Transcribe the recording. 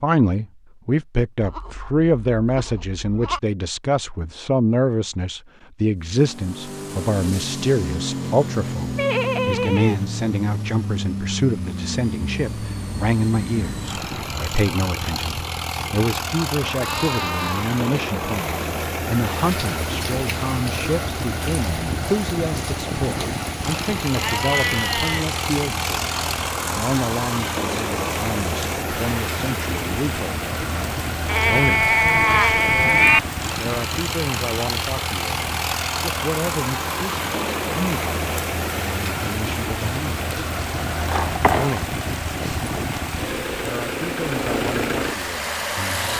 Finally, we've picked up 3 of their messages in which they discuss with some nervousness the existence of our mysterious ultraphone. His commands sending out jumpers in pursuit of the descending ship rang in my ears. I paid no attention. There was feverish activity in the ammunition plant, and the hunting of stray con ships became an enthusiastic sport. I'm thinking of developing a permanent field force along the lines of the almost 20th century lethal. There are 2 things I want to talk to you about. Just whatever you choose. Anybody. Information behind it. There are 2 things I want to talk to you about.